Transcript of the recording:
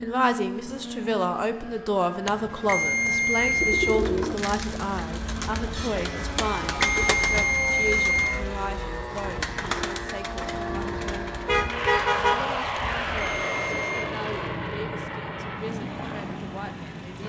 Rising, Mrs. Travilla opened the door of another closet, displaying to the children's delighted eyes other toys as fine as the exquisite profusion and variety of bows considered sacred to the young girls. The little hand work of 60 valuable beaver skins, risen and framed with the white man, was in